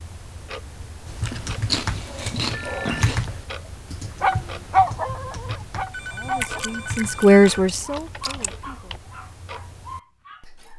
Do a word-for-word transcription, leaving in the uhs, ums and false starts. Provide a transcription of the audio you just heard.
All the streets and squares were so full of people.